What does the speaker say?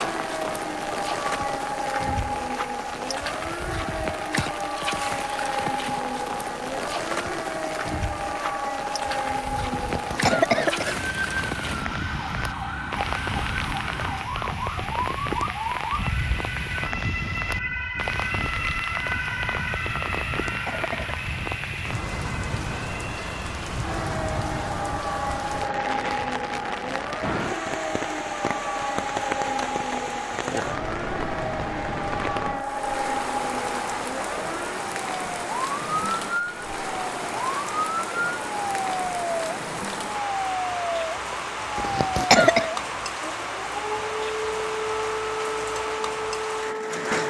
(no speech)